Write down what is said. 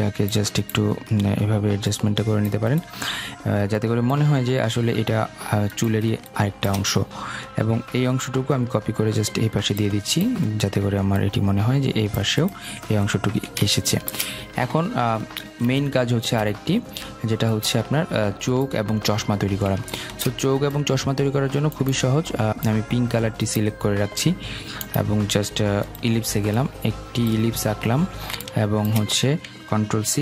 এটাকে জাস্ট একটু এভাবে অ্যাডজাস্টমেন্টটা করে নিতে পারেন যাতে করে মনে হয় যে আসলে এটা চুলেরই আরেকটা অংশ এবং এই অংশটুকু আমি কপি করে জাস্ট এই পাশে দিয়ে দিচ্ছি যাতে করে আমার এটি মনে হয় যে এই পাশেও এই অংশটুকু এসেছে। এখন মেইন কাজ হচ্ছে আরেকটি, যেটা হচ্ছে আপনার চোখ এবং চশমা তৈরি করা। সো চোখ এবং চশমা তৈরি করার জন্য খুবই সহজ। আমি পিঙ্ক কালারটি সিলেক্ট করে রাখছি এবং জাস্ট ইলিপসে গেলাম, একটি ইলিপস আঁকলাম এবং হচ্ছে কন্ট্রোল C